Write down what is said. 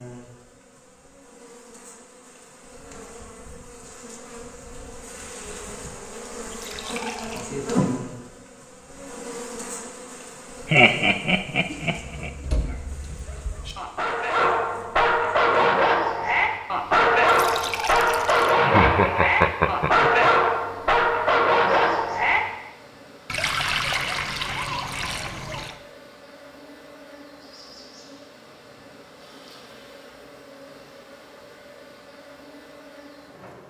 (no speech)